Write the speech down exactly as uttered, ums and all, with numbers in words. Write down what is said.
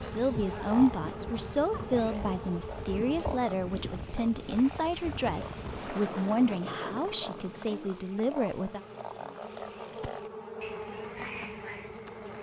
Sylvia's own thoughts were so filled by the mysterious letter which was pinned inside her dress, with wondering how she could safely deliver it without